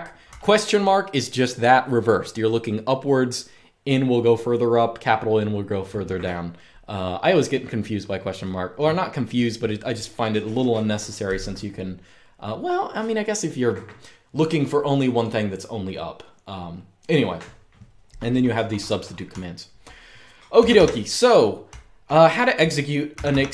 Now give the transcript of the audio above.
Question mark is just that reversed. You're looking upwards, in will go further up, capital N will go further down. I always get confused by question mark, or not confused, but I just find it a little unnecessary since you can, well, I mean, I guess if you're looking for only one thing that's only up. Anyway, and then you have these substitute commands. Okie dokie, so how to execute an